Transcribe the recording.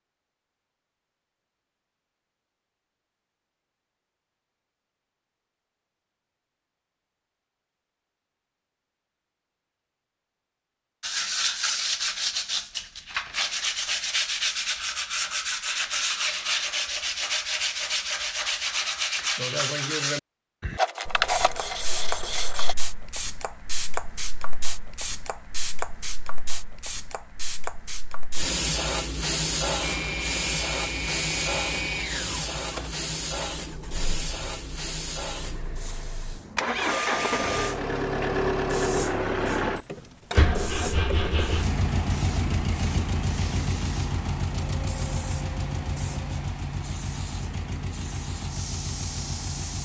So that when you